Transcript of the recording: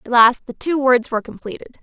At last, the 2 words were completed.